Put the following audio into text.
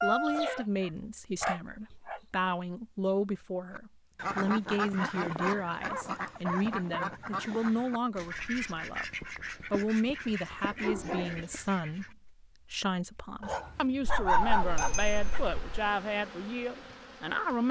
"Loveliest of maidens," he stammered, bowing low before her. "Let me gaze into your dear eyes, and read in them that you will no longer refuse my love, but will make me the happiest being the sun shines upon." I'm used to remembering a bad foot, which I've had for years, and I remember